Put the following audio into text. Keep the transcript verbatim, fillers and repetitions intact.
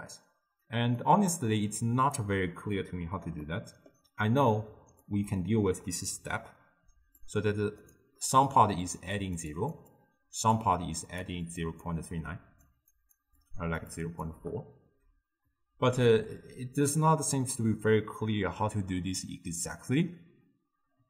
And honestly, it's not very clear to me how to do that. I know we can deal with this step so that the some part is adding zero, some part is adding zero point three nine, or like zero point four. But uh, it does not seem to be very clear how to do this exactly.